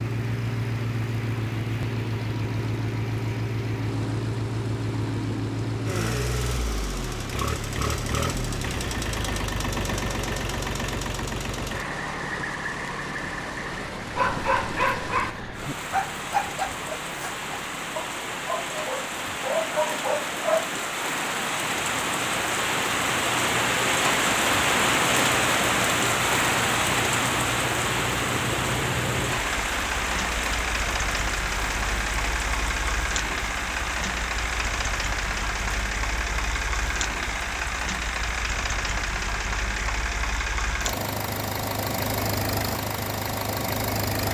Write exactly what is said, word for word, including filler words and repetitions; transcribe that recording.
(no speech)